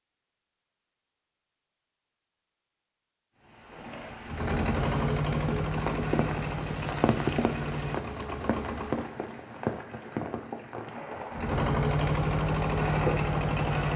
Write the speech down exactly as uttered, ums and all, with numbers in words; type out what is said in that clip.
(no speech)